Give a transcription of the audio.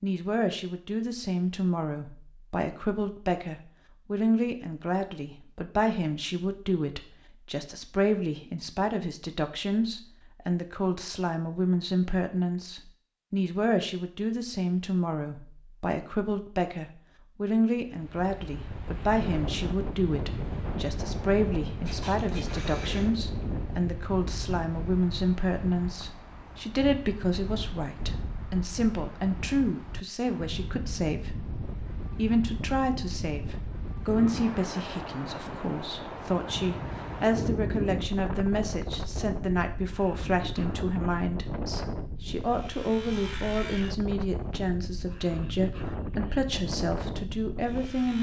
Need were she would do the same to morrow by a crippled beggar, willingly and gladly, but by him she would do it, just as bravely, in spite of his deductions and the cold slime of women's impertinence. Need were she would do the same to morrow by a crippled beggar, willingly and gladly, but by him she would do it, just as bravely, in spite of his deductions and the cold slime of women's impertinence. She did it because it was right and simple and true to save where she could save, even to try to save. Go and see Bessie Higgins, of course, thought she, as the recollection of the message sent the night before flashed into her mind. She ought to overlook all intermediate chances of danger and pledge herself to do everything in